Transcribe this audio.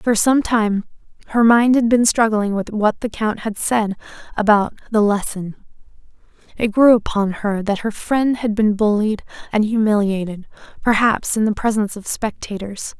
For some time, her mind had been struggling with what the Count had said about the lesson. It grew upon her that her friend had been bullied and humiliated, perhaps in the presence of spectators.